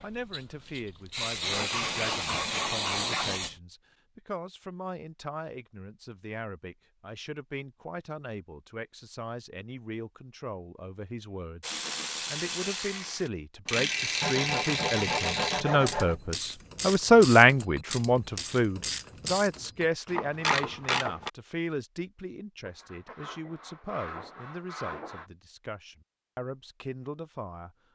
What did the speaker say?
I never interfered with my worthy dragoman upon these occasions, because, from my entire ignorance of the Arabic, I should have been quite unable to exercise any real control over his words, and it would have been silly to break the stream of his eloquence to no purpose. I was so languid from want of food that I had scarcely animation enough to feel as deeply interested as you would suppose in the results of the discussion. The Arabs kindled a fire,